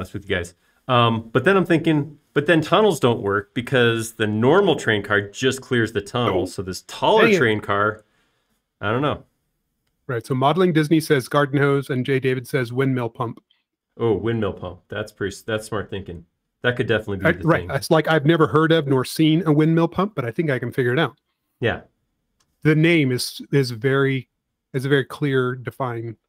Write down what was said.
honest with you guys. But then I'm thinking, but then tunnels don't work because the normal train car just clears the tunnel. So this taller train car, I don't know. Right. So Modeling Disney says garden hose, and Jay David says windmill pump. Oh, windmill pump. That's smart thinking. That could definitely be the thing. It's like I've never heard of nor seen a windmill pump, but I think I can figure it out. Yeah. The name is very clear, defined